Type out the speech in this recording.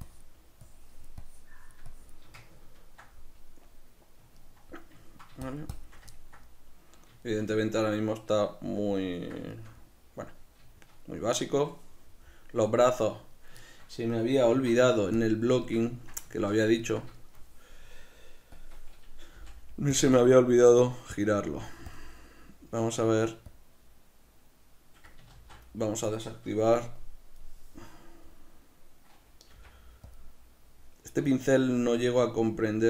Vale. Evidentemente ahora mismo está muy básico. Los brazos, se me había olvidado en el blocking, que lo había dicho, se me había olvidado girarlo. Vamos a ver, vamos a desactivar. Este pincel no llego a comprender